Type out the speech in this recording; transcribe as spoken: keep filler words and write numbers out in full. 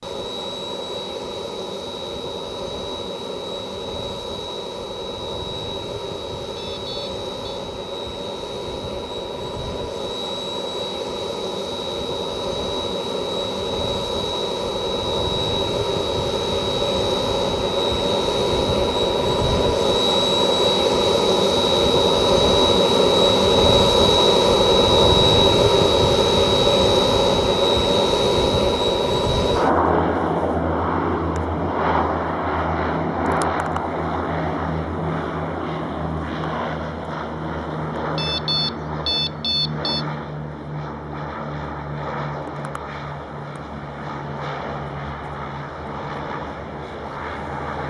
(no speech)